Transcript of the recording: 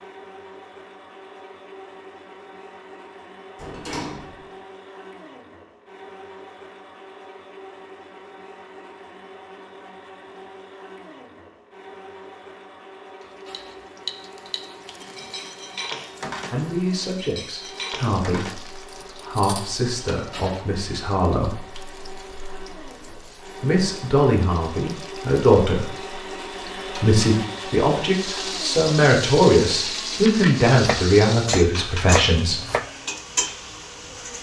And these subjects, Harley, half-sister of Mrs. Harlow. Miss Dolly Harvey, her daughter. Missy, the object so meritorious, who can doubt the reality of his professions?